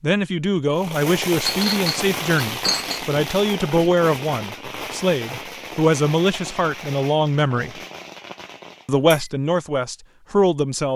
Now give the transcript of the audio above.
Then if you do go, I wish you a speedy and safe journey, but I tell you to beware of one, Slade, who has a malicious heart and a long memory. The west and northwest hurled themselves